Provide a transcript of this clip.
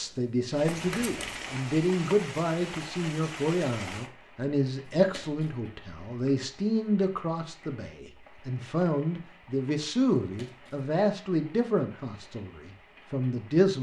they decided to do in bidding goodbye to Signor Floriano and his excellent hotel. They steamed across the bay and found the Vesuve a vastly different hostelry from the dismal